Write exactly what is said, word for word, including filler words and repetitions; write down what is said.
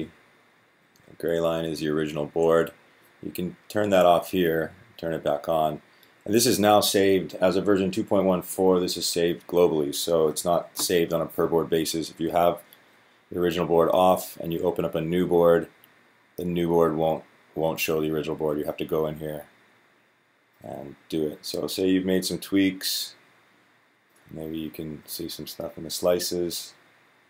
The gray line is the original board. You can turn that off here, turn it back on. And this is now saved as a version two point one four. This is saved globally, so it's not saved on a per board basis. If you have the original board off and you open up a new board, the new board won't won't show the original board. You have to go in here and do it. So say you've made some tweaks. Maybe you can see some stuff in the slices.